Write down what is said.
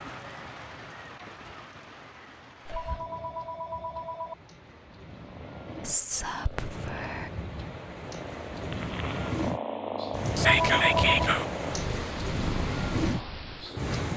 Subvert. Seiko.